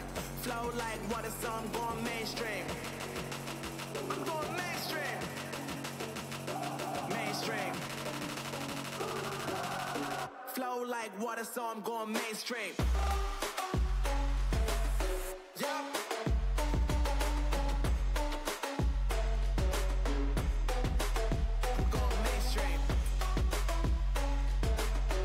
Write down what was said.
Flow like water, so I'm going mainstream. I'm going mainstream. Mainstream. Flow like water, so I'm going mainstream. Yeah.